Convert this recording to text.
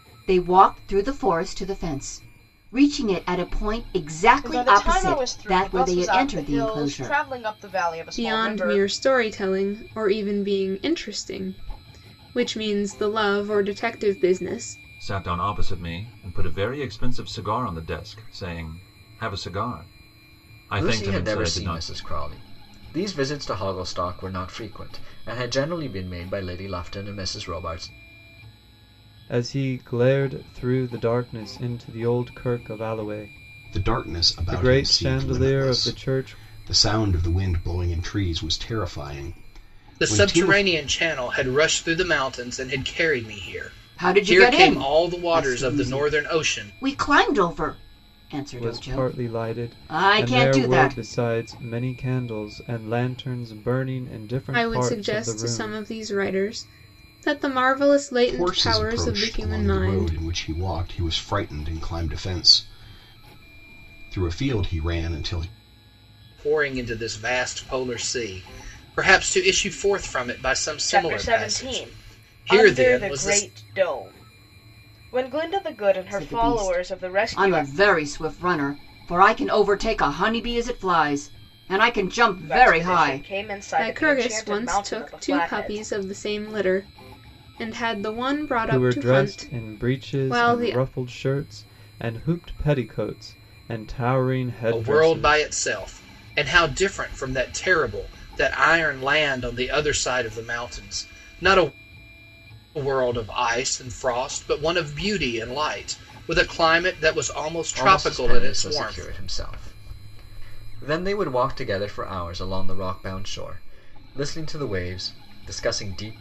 They walked through the forest to the fence, reaching it at a point exactly opposite that where they had entered the enclosure. Beyond mere storytelling, or even being interesting, which means the love or detective business, sat down opposite me and put a very expensive cigar on the desk, saying, "Have a cigar." Lucy had never seen Mrs. Crawley. These visits to Hogglestock were not frequent, and had generally been made by Lady Lufton and Mrs. Robarts. As he glared through the darkness into the old kirk of Alloway, the darkness about the great chandelier of the church, the sound of the wind blowing in trees was terrifying. The subterranean channel had rushed through the mountains and had carried me here. How did you get in? Here came all the waters of the Northern Ocean. We climbed over, answered Ojo. Was partly lighted. I can't do that. Besides many candles and lanterns burning in different parts of the room. I would suggest to some of these writers that the marvelous latent powers of the human mind. The road in which he walked, he was frightened and climbed a fence. Through a field he ran until pouring into this vast polar sea, perhaps to issue forth from it by some similar passage. Here then was the great dome. When Glinda the Good and her followers of the rescue... I'm a very swift runner, for I can overtake a honeybee as it flies, and I can jump very high. Lycurgus once took 2 puppies of the same litter, and had the one brought up to hunt, dressed in breeches and ruffled shirts, and hooped petticoats, and towering headdresses. A world by itself, and how different from that terrible, that iron land on the other side of the mountains. Not a world of ice and frost, but one of beauty and light, with a climate that was almost tropical in its warmth. Himself. Then they would walk together for hours along the rock-bound shore, listening to the waves, discussing deep